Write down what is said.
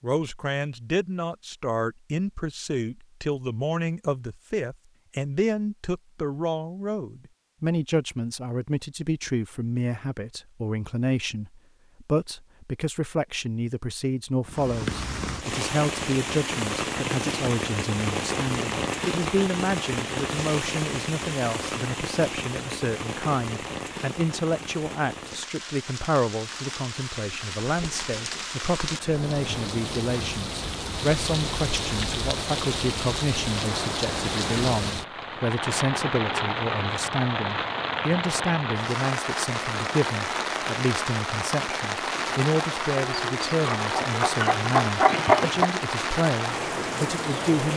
Rosecrans did not start in pursuit till the morning of the 5th, and then took the wrong road. Many judgments are admitted to be true from mere habit or inclination, but because reflection neither precedes nor follows, it is held to be a judgment that has its origins in understanding. It has been imagined that emotion is nothing else than a perception of a certain kind, an intellectual act strictly comparable to the contemplation of a landscape. The proper determination of these relations rests on the question to what faculty of cognition they subjectively belong, whether to sensibility or understanding. The understanding demands that something be given, at least in the conception, in order to be able to determine it in a certain manner. Judging it is plain that it would do him